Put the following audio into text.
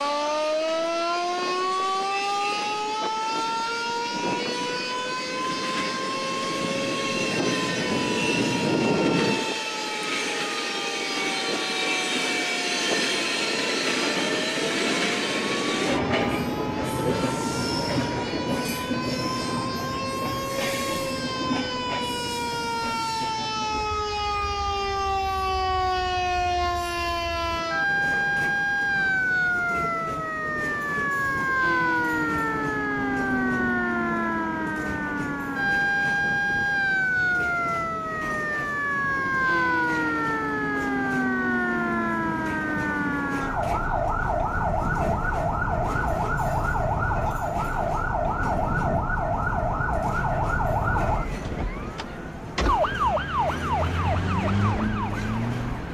(no speech)